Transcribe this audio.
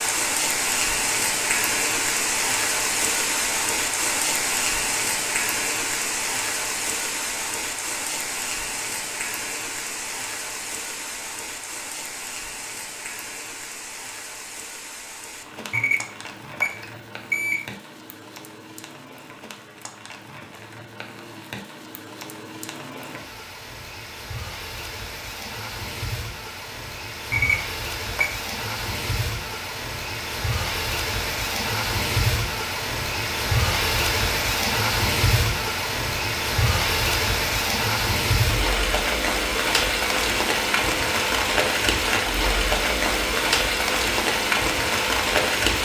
(no speech)